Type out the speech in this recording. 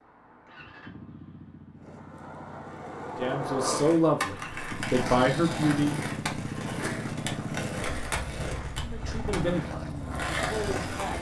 Damsel so lovely that by her beauty and the treatment of any kind,